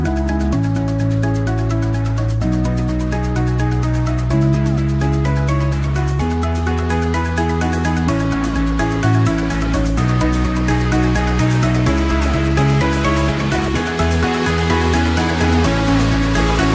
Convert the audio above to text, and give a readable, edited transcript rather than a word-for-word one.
(no speech)